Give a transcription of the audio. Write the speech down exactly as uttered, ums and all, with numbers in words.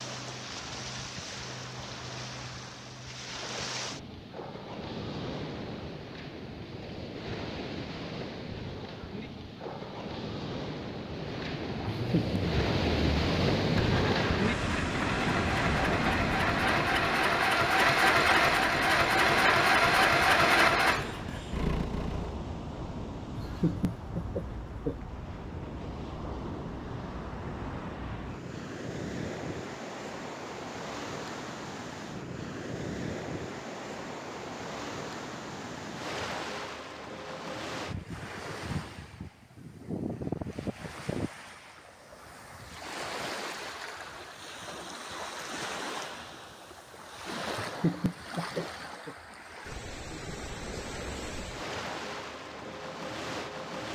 (no speech)